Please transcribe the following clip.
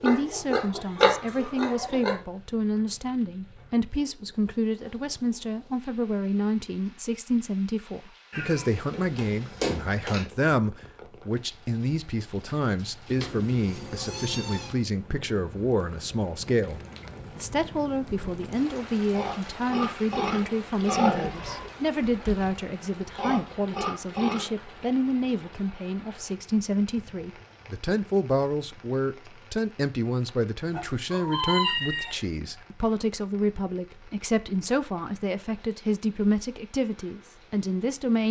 In these circumstances everything was favourable to an understanding, and peace was concluded at Westminster on February 19, 1674. Because they hunt my game and I hunt them, which in these peaceful times is for me a sufficiently pleasing picture of war on a small scale. The stadholder before the end of the year entirely freed the country from his invaders. Never did De Ruyter exhibit higher qualities of leadership than in the naval campaign of 1673. The 10 full barrels were 10 empty ones by the time Truchen returned with the cheese. The politics of the Republic, except in so far as they affected his diplomatic activities, and in this domain